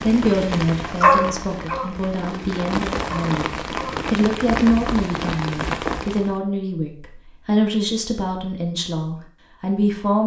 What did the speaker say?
Then Björnliv felt in his pocket and pulled out the end of a wig. It looked like an ordinary cameo, with an ordinary wig, and it was just about an inch long, and we formed